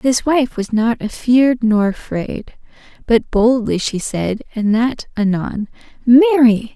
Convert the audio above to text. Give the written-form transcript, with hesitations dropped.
His wife was not afeard nor afraid, but boldly she said, and that anon, "Marry,